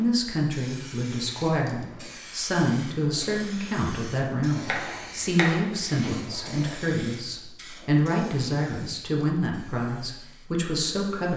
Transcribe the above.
In this country lived a squire, son to a certain count of that realm, seemly of semblance and courteous, and right desirous to win that prize which was so coveted.